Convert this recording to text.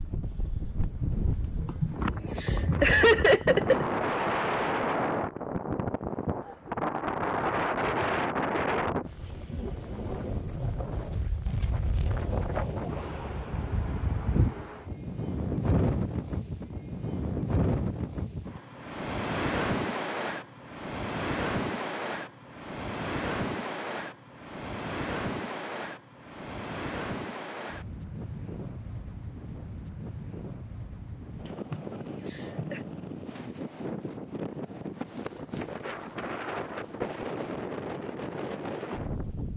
(no speech)